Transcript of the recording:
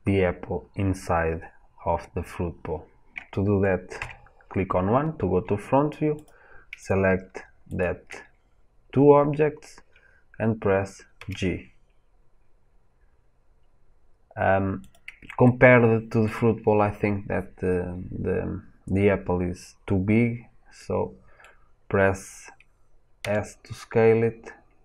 the apple inside of the fruit bowl. To do that, click on one to go to front view, select that two objects and press G. Compared to the fruit bowl, I think that the apple is too big, so press S to scale it